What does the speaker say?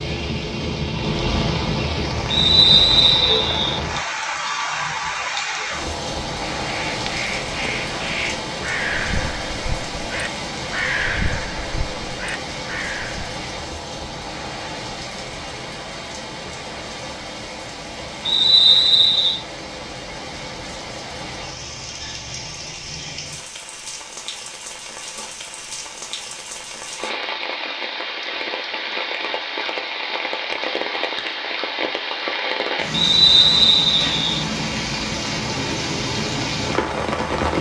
(no speech)